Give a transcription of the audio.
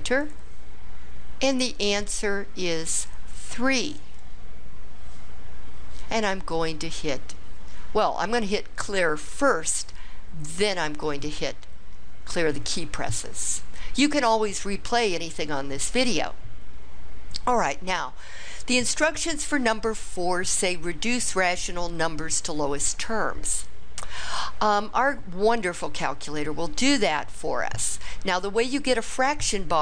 And the answer is 3. And I'm going to hit, well, I'm going to hit clear first, then I'm going to hit clear the key presses. You can always replay anything on this video. All right, now, the instructions for number 4 say reduce rational numbers to lowest terms. Our wonderful calculator will do that for us. Now, the way you get a fraction box